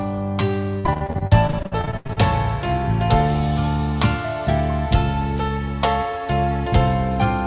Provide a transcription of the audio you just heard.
(no speech)